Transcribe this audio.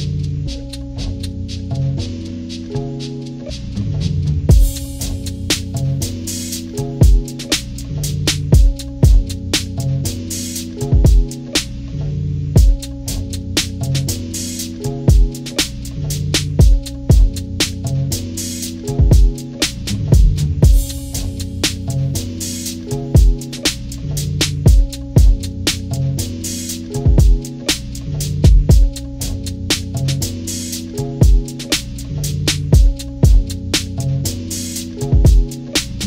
(no speech)